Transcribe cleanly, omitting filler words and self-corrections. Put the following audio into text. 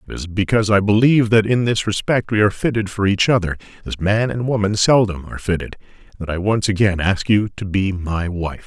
It is because I believe that in this respect we are fitted for each other, as man and woman seldom are fitted, that I once again ask you to be my wife.